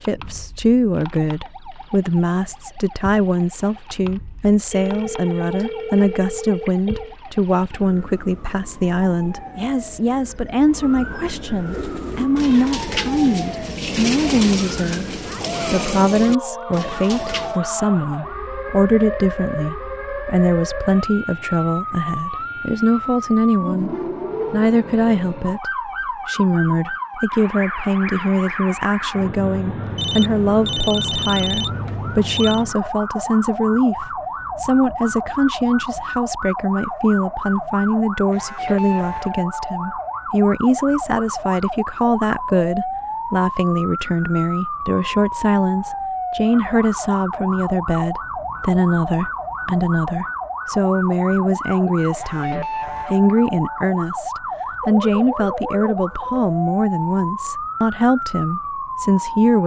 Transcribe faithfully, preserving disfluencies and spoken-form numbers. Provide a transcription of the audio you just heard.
Ships, too, are good, with masts to tie oneself to, and sails and rudder, and a gust of wind to waft one quickly past the island. Yes, yes, but answer my question. Am I not kind? More than you deserve. But Providence, or fate, or someone, ordered it differently, and there was plenty of trouble ahead. There's no fault in anyone. Neither could I help it, she murmured. It gave her a pang to hear that he was actually going, and her love pulsed higher, but she also felt a sense of relief, somewhat as a conscientious housebreaker might feel upon finding the door securely locked against him. You were easily satisfied if you call that good, laughingly returned Mary. Through a short silence, Jane heard a sob from the other bed, then another, and another. So Mary was angry this time, angry in earnest, and Jane felt the irritable palm more than once. Not helped him, since here was